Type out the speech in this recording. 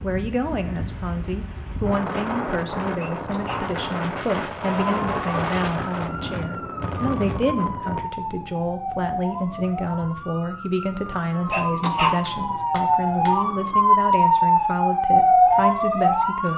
"Where are you going?" asked Phronsie, who on seeing the person knew there was some expedition on foot, and beginning to clamber down out of the chair. "No, they didn't," contradicted Joel, flatly, and sitting down on the floor, he began to tie and untie his new possessions, while Friend Louis, listening without answering, followed Tip, trying to do the best he could.